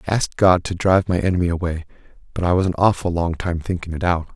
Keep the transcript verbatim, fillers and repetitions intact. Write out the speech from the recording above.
Asked God to drive my enemy away, but I was an awful long time thinking it out.